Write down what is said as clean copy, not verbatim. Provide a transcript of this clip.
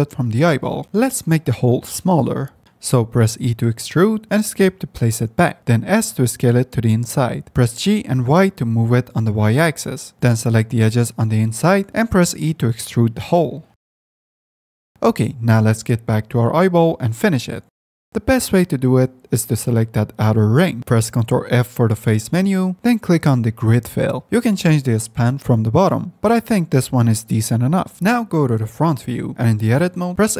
from the eyeball. Let's make the hole smaller. So press E to extrude and escape to place it back. Then S to scale it to the inside. Press G and Y to move it on the Y axis. Then select the edges on the inside and press E to extrude the hole. Okay, now let's get back to our eyeball and finish it. The best way to do it is to select that outer ring. Press Ctrl F for the face menu, then click on the grid fill. You can change the span from the bottom, but I think this one is decent enough. Now go to the front view and in the edit mode, press